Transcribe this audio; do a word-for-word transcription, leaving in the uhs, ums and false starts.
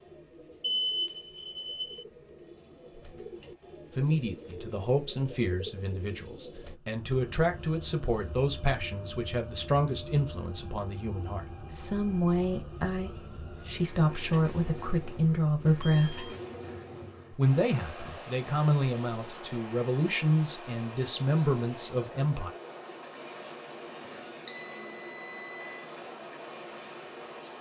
immediately to the hopes and fears of individuals, and to attract to its support those passions which have the strongest influence upon the human heart. Some way I... She stopped short with a quick indraw of her breath. When they happen, they commonly amount to revolutions and dismemberments of empire.